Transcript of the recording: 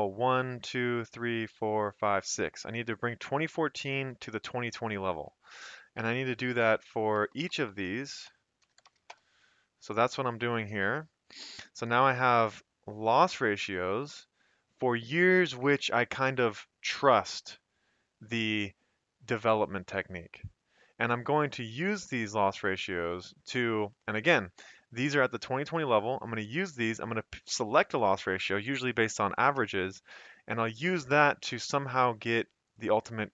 1, 2, 3, 4, 5, 6. I need to bring 2014 to the 2020 level. And I need to do that for each of these. So that's what I'm doing here. So now I have loss ratios for years which I kind of trust the development technique. And I'm going to use these loss ratios to, and again, these are at the 2020 level. I'm going to use these. I'm going to select a loss ratio, usually based on averages, and I'll use that to somehow get the ultimate